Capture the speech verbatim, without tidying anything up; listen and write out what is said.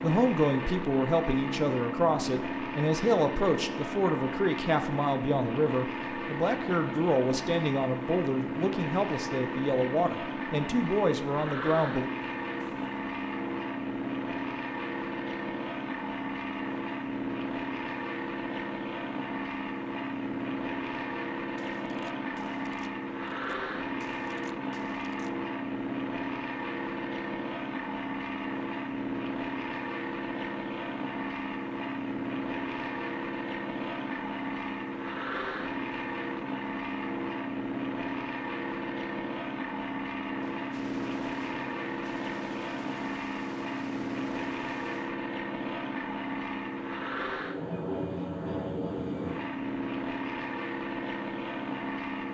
The homegoing people were helping each other across it, and as Hale approached the ford of a creek half a mile beyond the river, the black-haired girl was standing on a boulder looking helplessly at the yellow water, and two boys were on the ground below.